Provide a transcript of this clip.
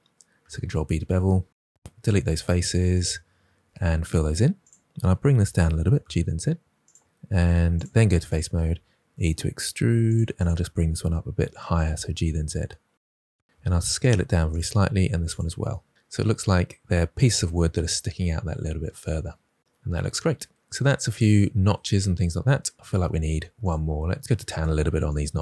So Control B to bevel, delete those faces and fill those in. And I'll bring this down a little bit, G then Z, and then go to face mode, E to extrude, and I'll just bring this one up a bit higher, so G then Z. And I'll scale it down very slightly, and this one as well. So it looks like they're pieces of wood that are sticking out that little bit further. And that looks great. So that's a few notches and things like that. I feel like we need one more. Let's go to town a little bit on these notches.